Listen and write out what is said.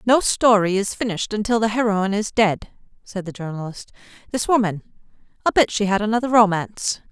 "No story is finished until the heroine is dead," said the journalist. "This woman, I'll bet she had another romance.